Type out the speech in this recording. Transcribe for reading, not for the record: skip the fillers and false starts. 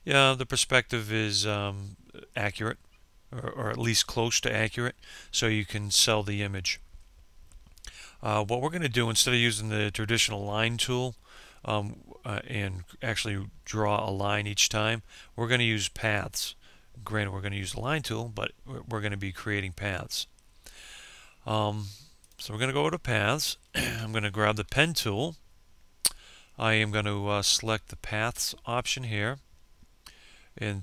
Yeah, the perspective is accurate, or at least close to accurate, so you can sell the image. What we're going to do, instead of using the traditional line tool and actually draw a line each time, we're going to use paths. Granted, we're going to use the line tool, but we're going to be creating paths. So we're going to go to paths. I'm going to grab the pen tool. I am going to select the paths option here, and